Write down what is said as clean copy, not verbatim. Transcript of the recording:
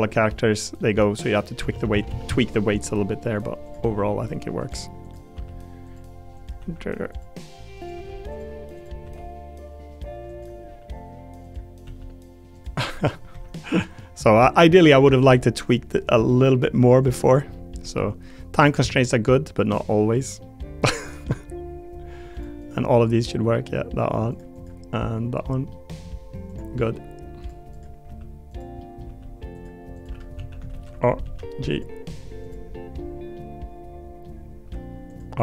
The characters, they go, so you have to tweak the weights a little bit there, but overall I think it works. So ideally I would have liked to tweak it a little bit more before. So time constraints are good, but not always. And all of these should work, yeah, that one and that one. Good. Oh, gee.